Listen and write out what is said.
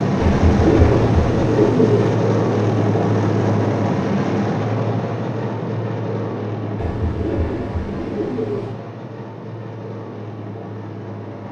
(no speech)